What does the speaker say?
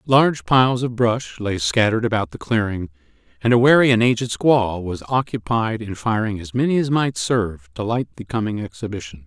Large piles of brush lay scattered about the clearing, and a wary and aged squaw was occupied in firing as many as might serve to light the coming exhibition.